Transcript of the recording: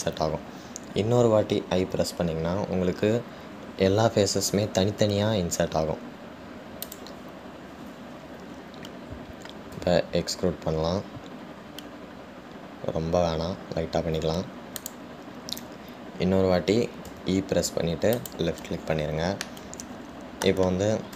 Set ஆகும். இன்னொரு வாட்டி ஐ ப்ரெஸ் பண்ணிங்கன்னா உங்களுக்கு எல்லா ஃபேஸஸுமே தனித்தனியாக இன்சர்ட் ஆகும். இப்போ எக்ஸ்க்ளூட் பண்ணலாம், ரொம்ப வேணாம், லைட்டாக பண்ணிக்கலாம். இன்னொரு வாட்டி இ ப்ரெஸ் பண்ணிவிட்டு லெஃப்ட் கிளிக் பண்ணிடுங்க. இப்போ வந்து